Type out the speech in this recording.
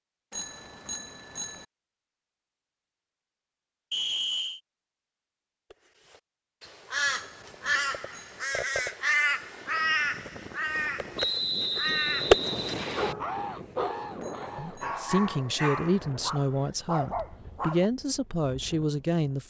Thinking she had eaten Snow White's heart, began to suppose she was again the